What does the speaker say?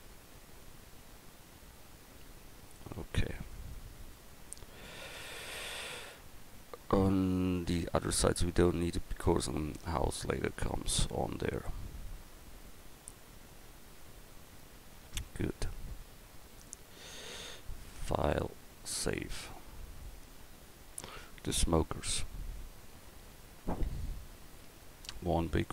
Okay. On the other sides we don't need it because a house later comes on there. Good. File, save. The smokers. One big